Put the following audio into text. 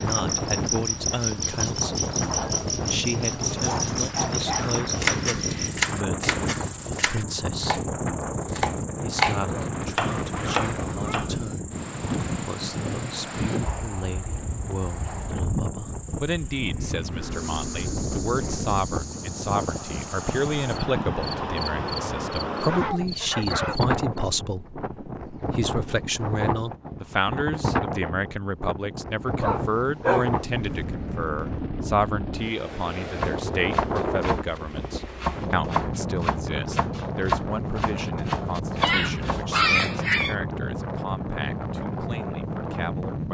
aunt had brought its own counsel. She had determined not to disclose her identity to Mercy, the princess. His father tried to achieve Martone was the most beautiful lady in the world, little Bubba. But indeed, says Mr. Motley, the words sovereign and sovereignty are purely inapplicable to the American system. Probably she is quite impossible, his reflection ran on. The founders of the American republics never conferred or intended to confer sovereignty upon either their state or federal governments. Mountain still exists. There is one provision in the Constitution which stands its character as a compact too plainly for cavil or